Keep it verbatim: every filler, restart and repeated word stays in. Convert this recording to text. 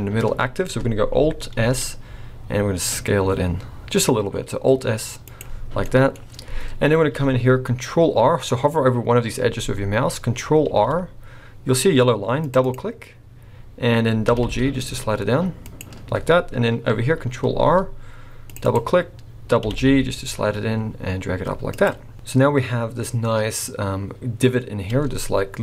in the middle active, so we're going to go Alt S and we're going to scale it in just a little bit. So Alt S like that. And then we're going to come in here, Control R. So hover over one of these edges with your mouse, Control R. You'll see a yellow line, double click, and then double G just to slide it down like that. And then over here, Control R, double click, double G just to slide it in and drag it up like that. So now we have this nice um, divot in here, just like